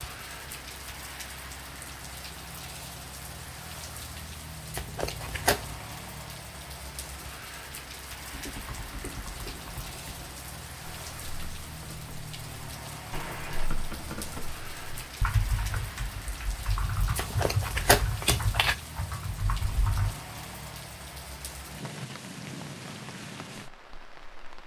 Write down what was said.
(no speech)